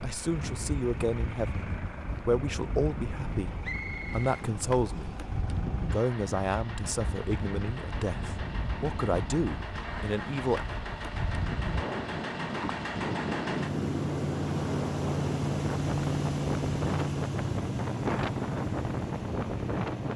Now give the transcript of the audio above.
I soon shall see you again in heaven, where we shall all be happy, and that consoles me. Going as I am to suffer ignominy or death, what could I do in an evil...